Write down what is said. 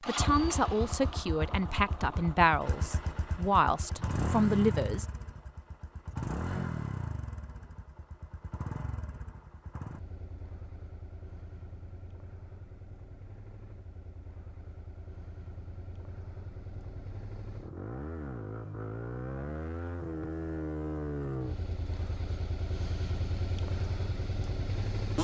The tongues are also cured and packed up in barrels, whilst, from the livers,